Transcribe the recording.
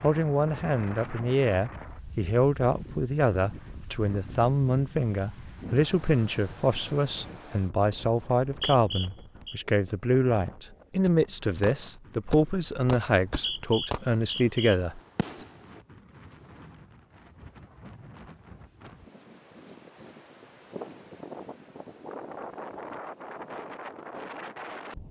Holding one hand up in the air, he held up with the other, between the thumb and finger, a little pinch of phosphorus and bisulfide of carbon, which gave the blue light. In the midst of this, the paupers and the hags talked earnestly together.